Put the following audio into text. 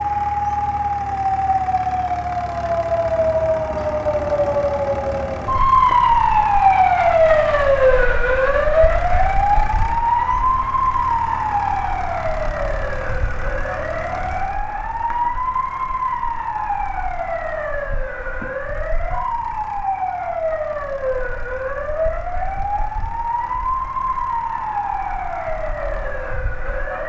(no speech)